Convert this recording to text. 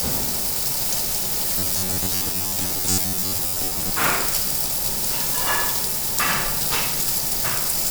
(no speech)